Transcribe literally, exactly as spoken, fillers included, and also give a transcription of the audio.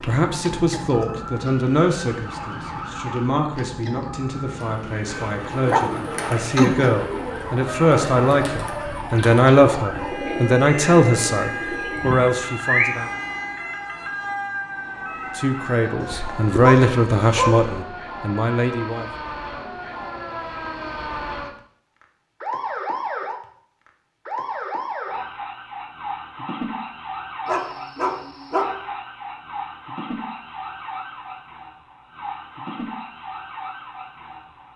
Perhaps it was thought that under no circumstances should a marquis be knocked into the fireplace by a clergyman. I see a girl, and at first I like her, and then I love her, and then I tell her so, or else she finds it out. Two cradles, and very little of the hush modern, and my lady wife.